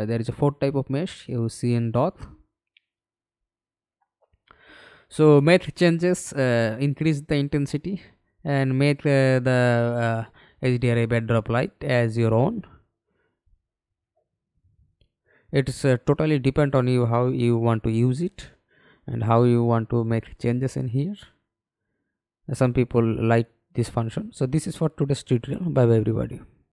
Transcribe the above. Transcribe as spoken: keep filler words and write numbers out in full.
There is a fourth type of mesh, you see in dot. So math changes uh, increase the intensity and make uh, the uh, H D R I backdrop light as your own. It's uh, totally depend on you how you want to use it and how you want to make changes in here. Some people like this function. So this is for today's tutorial. Bye bye everybody.